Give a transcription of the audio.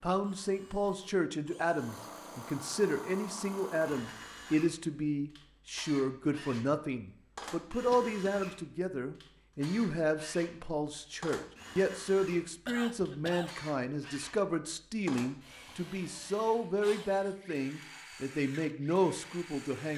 Found St. Paul's Church into atoms, and consider any single atom, it is to be sure good for nothing. But put all these atoms together, and you have St. Paul's Church. Yet, sir, the experience of mankind has discovered stealing to be so very bad a thing that they make no scruple to hang